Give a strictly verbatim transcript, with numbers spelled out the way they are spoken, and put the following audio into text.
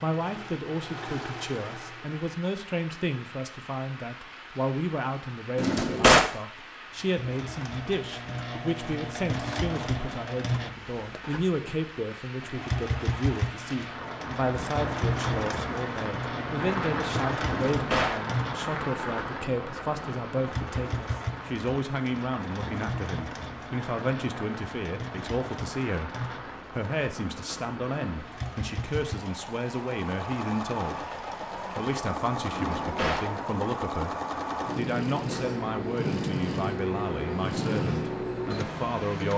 My wife did all she could to cheer us, and it was no strange thing for us to find that, while we were out in the rain with the livestock, she had made some new dish, which we would scent as soon as we put our heads in at the door. We knew a cape there from which we could get a good view of the sea, and by the side of which lay a small bay. We then gave a shout and waved our hand, and shot off round the cape as fast as our boat would take us. She's always hanging round and looking after him, and if I ventures to interfere, it's awful to see her. Her hair seems to stand on end, and she curses and swears away in her heathen talk. At least I fancy she must be cursing, from the look of her. Did I not send my word unto you by Bilali, my servant, and the father of your